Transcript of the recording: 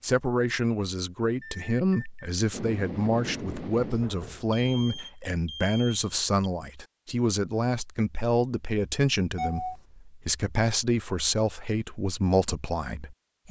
Separation was as great to him as if they had marched with weapons of flame and banners of sunlight. He was at last compelled to pay attention to them. His capacity for self-hate was multiplied.